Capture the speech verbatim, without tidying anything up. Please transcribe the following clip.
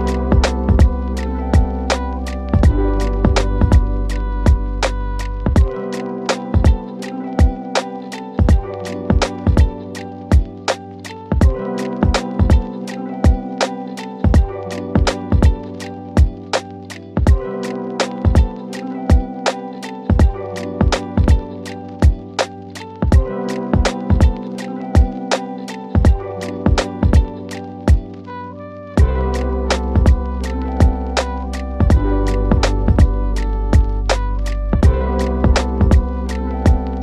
(no speech)